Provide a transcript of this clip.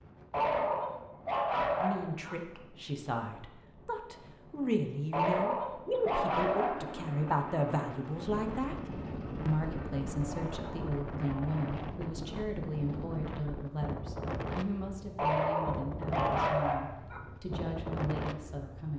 "Mean trick," she sighed. "But really, you know, new people ought to carry about their valuables like that." The marketplace in search of the old lame woman who was charitably employed to deliver letters, and who must have been lamer than ever was born, to judge when the ladies saw her coming.